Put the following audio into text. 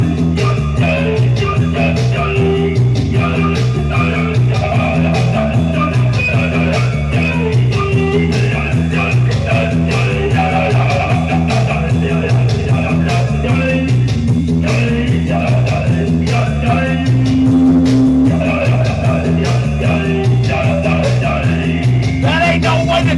(no speech)